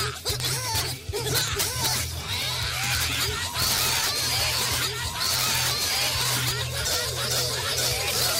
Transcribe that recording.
(no speech)